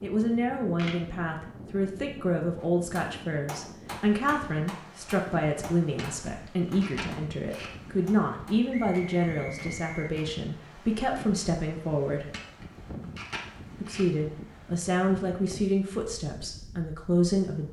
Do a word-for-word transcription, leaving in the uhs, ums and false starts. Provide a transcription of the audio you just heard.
It was a narrow winding path through a thick grove of old Scotch firs, and Catherine, struck by its gloomy aspect and eager to enter it, could not, even by the General's disapprobation, be kept from stepping forward. Succeeded a sound like receding footsteps and the closing of a